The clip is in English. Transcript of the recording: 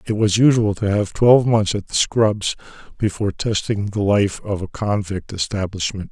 It was usual to have 12 months at the scrubs before testing the life of a convict establishment.